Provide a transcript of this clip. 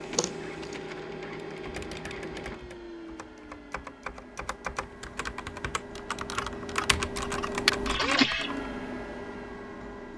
(no speech)